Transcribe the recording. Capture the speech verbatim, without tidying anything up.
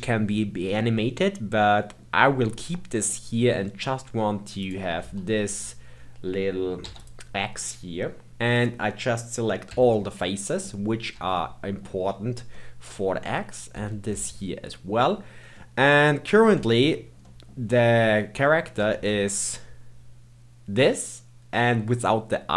can be, be animated, but I will keep this here and just want to have this little X here. And I just select all the faces which are important for the X, and this here as well. And currently the character is this and without the